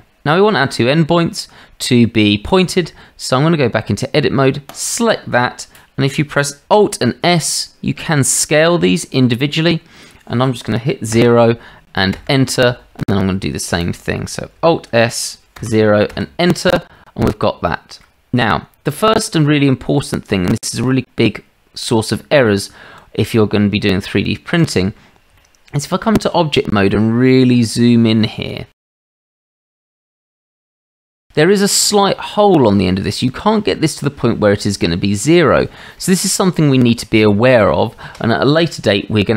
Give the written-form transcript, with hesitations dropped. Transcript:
Now we want our two endpoints to be pointed, so I'm going to go back into edit mode, select that, and if you press Alt and S, you can scale these individually, and I'm just going to hit 0 and enter, and then I'm going to do the same thing. So Alt S, 0 and enter, and we've got that. Now, the first and really important thing, and this is a really big source of errors if you're going to be doing 3D printing, is if I come to object mode and really zoom in here, there is a slight hole on the end of this. You can't get this to the point where it is going to be 0. So this is something we need to be aware of, and at a later date we're going